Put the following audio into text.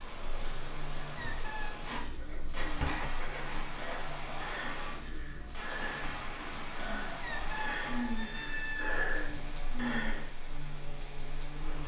(no speech)